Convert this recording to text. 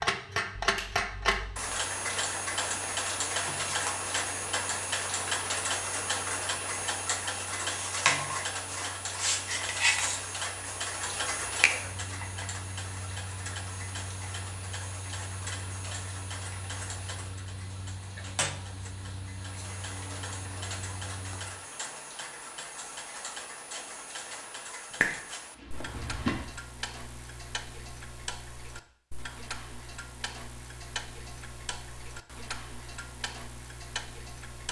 (no speech)